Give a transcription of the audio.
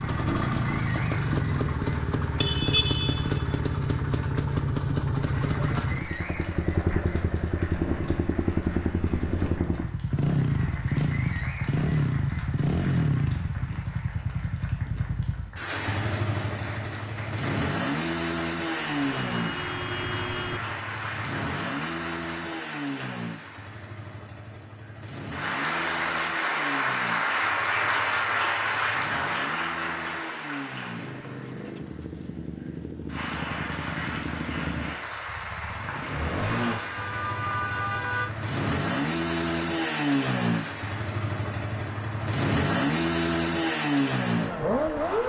(no speech)